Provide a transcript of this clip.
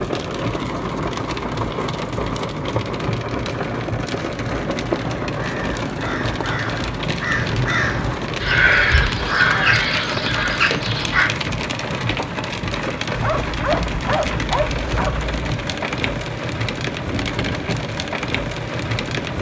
(no speech)